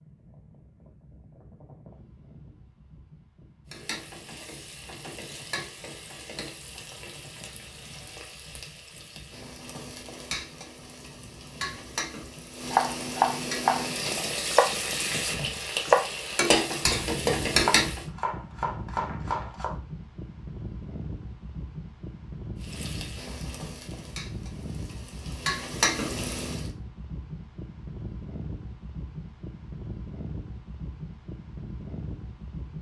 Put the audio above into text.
(no speech)